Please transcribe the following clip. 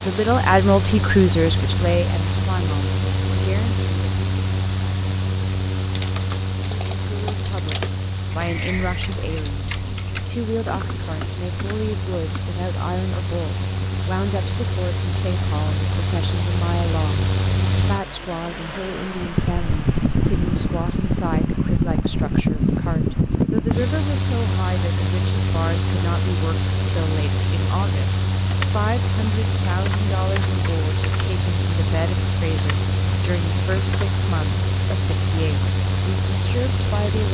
The little Admiralty cruisers which lay at Esquimalt guaranteed the Republic by an inrush of aliens. Two-wheeled ox carts made wholly of wood without iron or bolt wound up to the fort from St. Paul in processions a mile long, with fat squaws and whole Indian families sitting squat inside the crib-like structure of the cart. Though the river was so high that the witches' bars could not be worked until late in August, $500,000 in gold was taken from the bed of the Fraser during the first 6 months of '58. It is disturbed by the